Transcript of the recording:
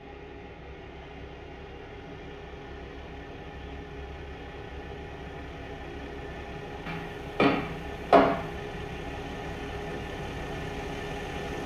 (no speech)